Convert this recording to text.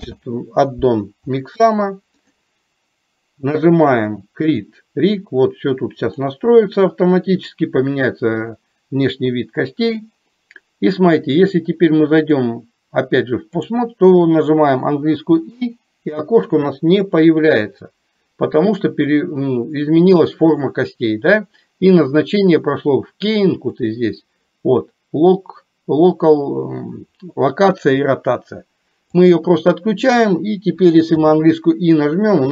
аддон Mixama. Нажимаем Create Rig. Вот все тут сейчас настроится автоматически, поменяется внешний вид костей. И смотрите, если теперь мы зайдем опять же в PostMod, то нажимаем английскую и окошко у нас не появляется, потому что изменилась форма костей, да? И назначение прошло в Keying, вот и здесь. Вот, локация и ротация. Мы ее просто отключаем, и теперь, если мы английскую и нажмем,